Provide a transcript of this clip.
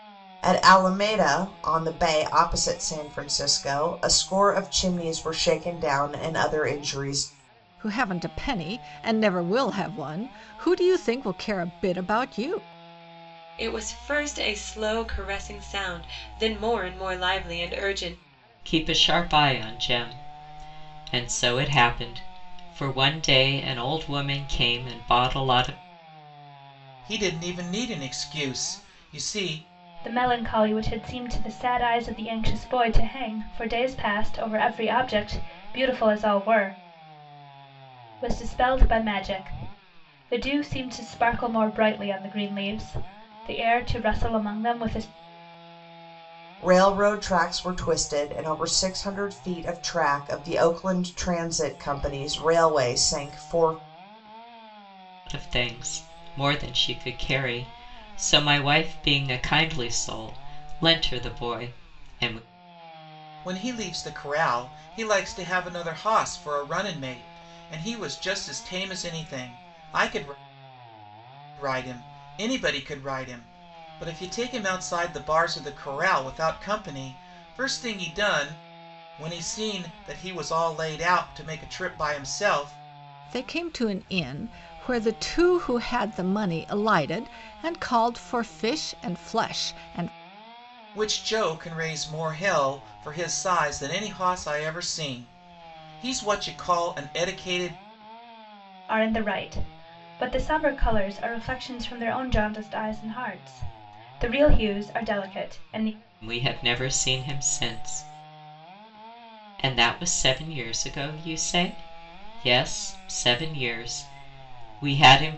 At Alameda, on the bay opposite San Francisco, a score of chimneys were shaken down and other injuries. Who haven't a penny, and never will have one, who do you think will care a bit about you? It was first a slow, caressing sound, then more and more lively and urgent. Keep a sharp eye on Jem. And so it happened, for one day an old woman came and bought a lot of... He didn't even need an excuse. You see, the melancholy which had seemed to the sad eyes of the anxious boy to hang, for days past, over every object, beautiful as all were, was dispelled by magic. The dew seemed to sparkle more brightly on the green leaves, the air to rustle among them with a... Railroad tracks were twisted, and over 600 feet of track of the Oakland Transit Company's railway sank for of things, more than she could carry. So my wife, being a kindly soul, lent her the boy, and when he leaves the corral, he likes to have another hoss for a running mate, and he was just as tame as anything. I could ride him. Anybody could ride him. But if you take him outside the bars of the corral without company, first thing he done, when he seen that he was all laid out to make a trip by himself... They came to an inn where the two who had the money alighted and called for fish and flesh, and which Joe can raise more hell for his size than any hoss I ever seen. He's what you call an educated... are in the right, but the somber colors are reflections from their own jaundiced eyes and hearts. The real hues are delicate, and we have never seen him since. And that was 7 years ago, you say? Yes, 7 years. We had him